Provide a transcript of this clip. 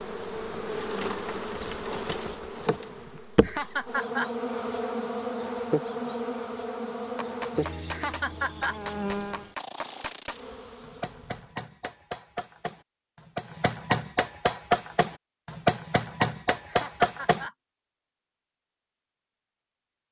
(no speech)